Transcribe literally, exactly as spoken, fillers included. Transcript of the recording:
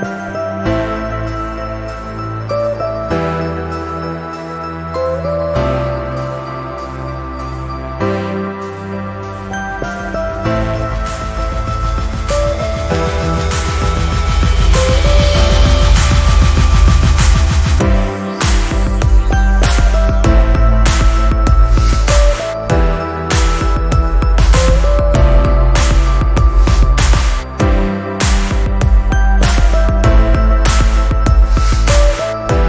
(no speech)